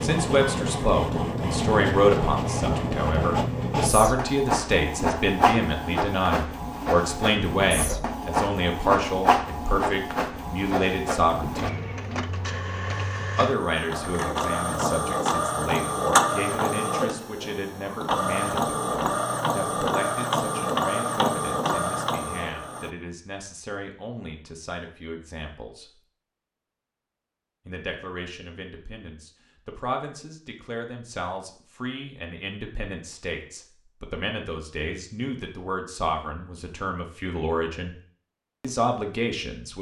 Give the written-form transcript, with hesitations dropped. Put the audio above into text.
Since Webster spoke, Story wrote upon the subject, however, the sovereignty of the states has been vehemently denied, or explained away as only a partial, imperfect, mutilated sovereignty. Other writers who have examined the subject since the late war gave it an interest which it had never commanded before, have collected such an array of evidence in this behalf that it is necessary only to cite a few examples. In the Declaration of Independence, the provinces declare themselves free and independent states, but the men of those days knew that the word sovereign was a term of feudal origin. These obligations